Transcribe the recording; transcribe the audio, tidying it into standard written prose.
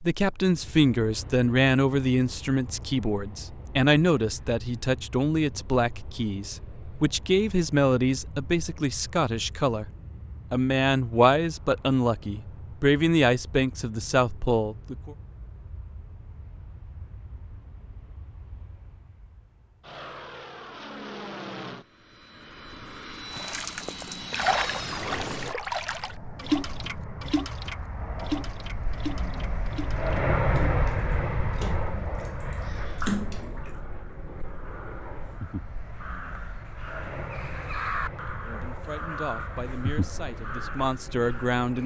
The captain's fingers then ran over the instrument's keyboards, and I noticed that he touched only its black keys, which gave his melodies a basically Scottish color. A man wise but unlucky, braving the ice banks of the South Pole. Frightened off by the mere sight of this monster aground in